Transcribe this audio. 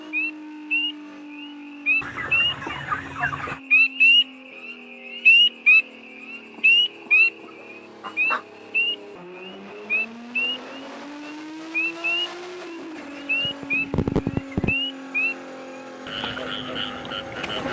(no speech)